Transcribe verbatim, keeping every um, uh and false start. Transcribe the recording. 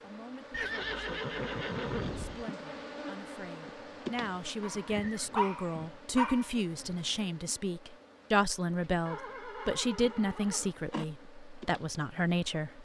A moment before, splendid, unafraid. Now she was again the schoolgirl, too confused and ashamed to speak. Jocelyn rebelled, but she did nothing secretly. That was not her nature.